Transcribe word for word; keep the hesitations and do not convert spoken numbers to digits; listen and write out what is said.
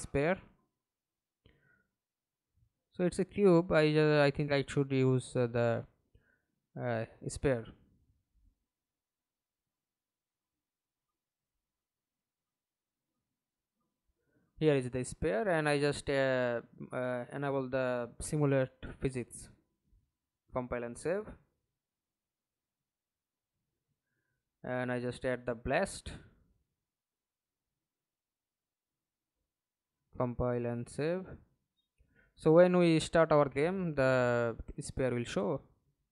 pair. So it's a cube. I uh, I think I should use uh, the uh, sphere. Here is the sphere, and I just uh, uh, enable the simulate physics. Compile and save, and I just add the blast. Compile and save. So when we start our game, the sphere will show.